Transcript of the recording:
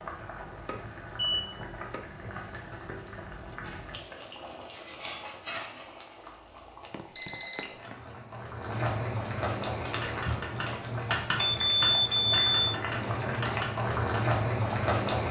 (no speech)